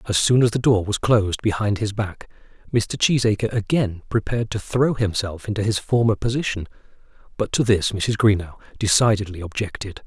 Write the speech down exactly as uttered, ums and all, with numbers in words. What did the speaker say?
As soon as the door was closed behind his back, Mister Cheesacre again prepared to throw himself into his former position, but to this Missus Greenow decidedly objected.